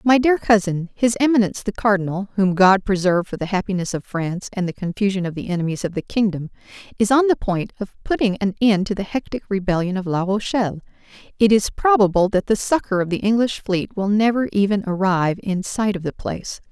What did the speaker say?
My dear cousin, His Eminence the Cardinal, whom God preserve for the happiness of France and the confusion of the enemies of the kingdom, is on the point of putting an end to the hectic rebellion of La Rochelle. It is probable that the succor of the English fleet will never even arrive in sight of the place.